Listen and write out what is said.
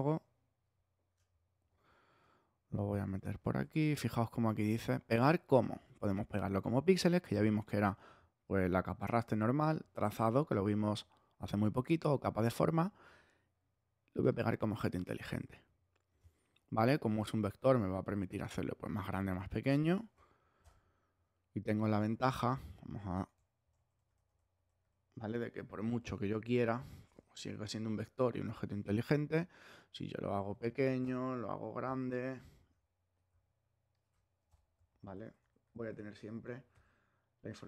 Lo voy a meter por aquí. Fijaos como aquí dice pegar como. Podemos pegarlo como píxeles, que ya vimos que era pues la capa raster normal, trazado, que lo vimos hace muy poquito, o capa de forma. Lo voy a pegar como objeto inteligente. ¿Vale? Como es un vector, me va a permitir hacerlo pues más grande, más pequeño. Y tengo la ventaja, ¿vale? De que por mucho que yo quiera, como sigue siendo un vector y un objeto inteligente, si yo lo hago pequeño, lo hago grande, ¿vale? Voy a tener siempre la información